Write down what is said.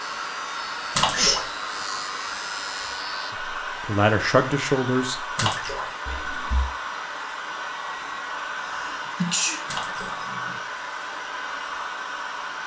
The latter shrugged his shoulders.